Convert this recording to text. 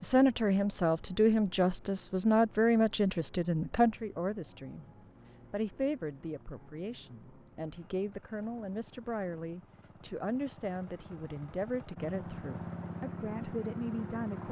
The senator himself, to do him justice, was not very much interested in the country or the stream, but he favored the appropriation, and he gave the colonel and Mr. Brierly to understand that he would endeavor to get it through. I grant that it may be done